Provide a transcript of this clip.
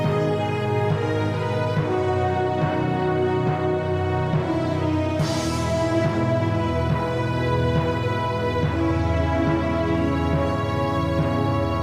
(no speech)